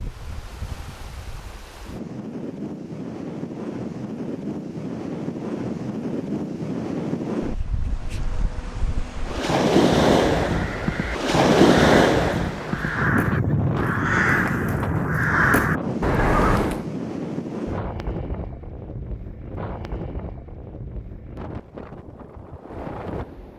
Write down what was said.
(no speech)